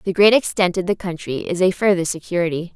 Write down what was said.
The great extent of the country is a further security.